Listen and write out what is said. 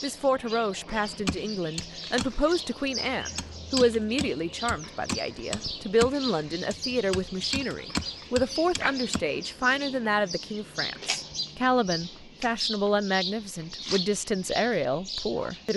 Miss Forteroche passed into England and proposed to Queen Anne, who was immediately charmed by the idea, to build in London a theatre with machinery, with a fourth understage finer than that of the King of France. Caliban, fashionable and magnificent, would distance Ariel, poor.